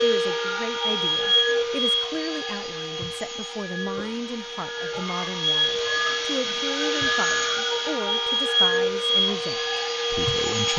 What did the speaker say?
is a great idea. It is clearly outlined and set before the mind and heart of the modern world to approve and follow, or to despise and reject. Pluto and